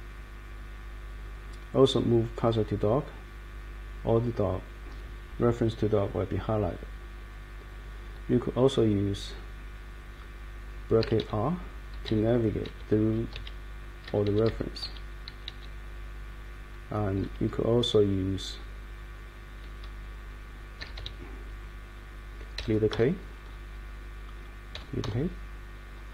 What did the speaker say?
Also move cursor to dog, or the dog. Reference to dog will be highlighted. You could also use bracket R to navigate through all the reference. And you could also use letter K